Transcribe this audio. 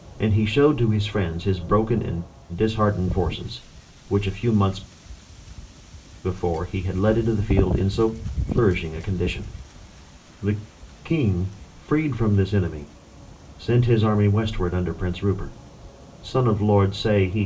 And he showed to his friends his broken and disheartened forces, which a few months before he had led into the field in so flourishing a condition. The king, freed from this enemy, sent his army westward under Prince Rupert, son of Lord Say.